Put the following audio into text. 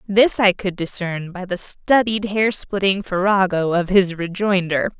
This I could discern by the studied hair-splitting farrago of his rejoinder.